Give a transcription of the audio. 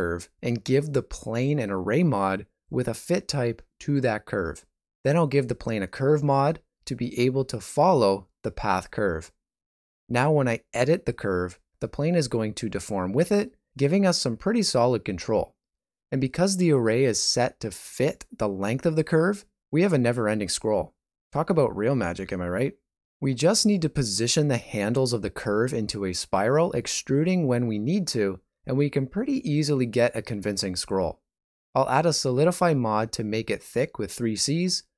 curve and give the plane an array mod with a fit type to that curve. Then I'll give the plane a curve mod to be able to follow the path curve. Now when I edit the curve, the plane is going to deform with it, giving us some pretty solid control. And because the array is set to fit the length of the curve, we have a never-ending scroll. Talk about real magic, am I right? We just need to position the handles of the curve into a spiral, extruding when we need to, and we can pretty easily get a convincing scroll. I'll add a solidify mod to make it thick with 3 Cs,